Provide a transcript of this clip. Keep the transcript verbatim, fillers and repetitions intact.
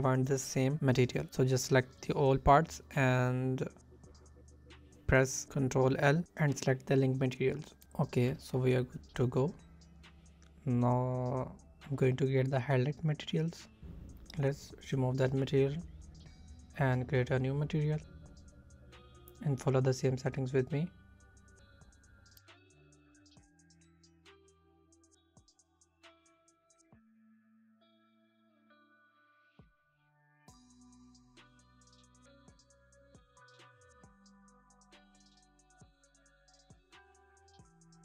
want the same material. So just select the all parts and press Ctrl L and select the link materials. Okay, so we are good to go. Now I'm going to get the highlight materials. Let's remove that material and create a new material and follow the same settings with me.